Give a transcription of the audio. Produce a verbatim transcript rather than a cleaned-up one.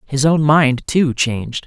His own mind, too, changed.